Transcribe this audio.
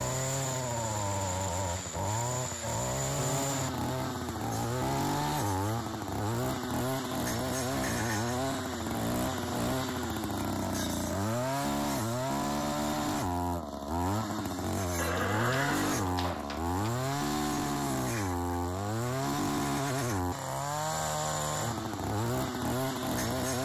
(no speech)